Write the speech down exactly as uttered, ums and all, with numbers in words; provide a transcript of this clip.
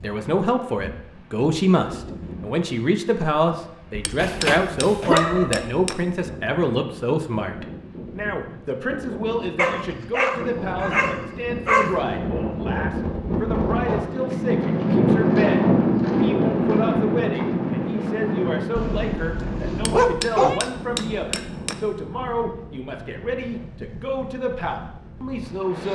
There was no help for it. Go she must. And when she reached the palace, they dressed her out so finely that no princess ever looked so smart. Now, the prince's will is that you should go up to the palace and stand for the bride, old lass. For the bride is still sick and keeps her bed. He won't put off the wedding, and he says you are so like her that no one can tell one from the other. So tomorrow, you must get ready to go to the palace. Only so, so.